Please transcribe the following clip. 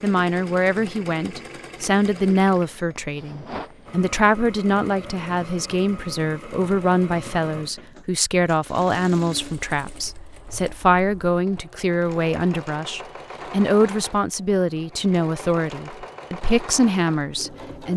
The miner, wherever he went, sounded the knell of fur trading, and the trapper did not like to have his game preserve overrun by fellows who scared off all animals from traps, set fire going to clear away underbrush, and owed responsibility to no authority. Picks and hammers, and